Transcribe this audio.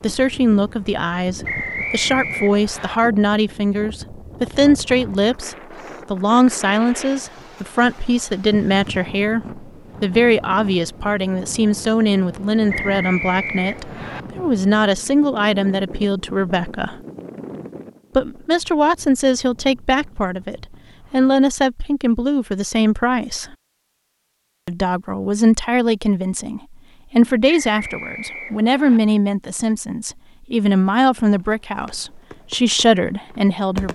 The searching look of the eyes, the sharp voice, the hard, knotty fingers, the thin, straight lips, the long silences, the front piece that didn't match her hair, the very obvious parting that seemed sewn in with linen thread on black net. There was not a single item that appealed to Rebecca. "But Mr. Watson says he'll take back part of it, and let us have pink and blue for the same price." Doggerel was entirely convincing, and for days afterwards, whenever Minnie meant the Simpsons, even a mile from the brick house, she shuddered and held her